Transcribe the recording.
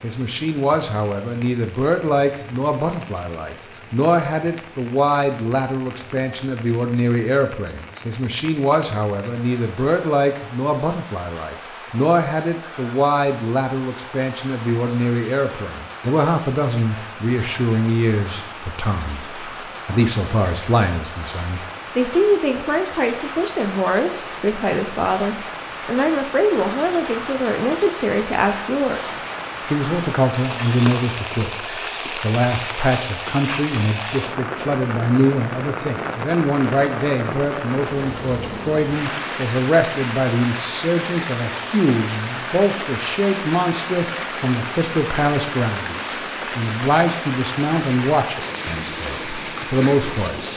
His machine was, however, neither bird-like nor butterfly-like, nor had it the wide lateral expansion of the ordinary airplane. His machine was, however, neither bird-like nor butterfly-like, nor had it the wide lateral expansion of the ordinary airplane. There were half a dozen reassuring years for Tom, at least so far as flying was concerned. "They seem to think mine quite sufficient, Horace," replied his father, "and I'm afraid we'll hardly consider it necessary to ask yours." It was horticulture and Genova's to quit. The last patch of country in a district flooded by new and other things. Then one bright day, Bert, motoring towards Croydon, was arrested by the insurgents of a huge, bolster-shaped monster from the Crystal Palace grounds, and obliged to dismount and watch it, for the most part.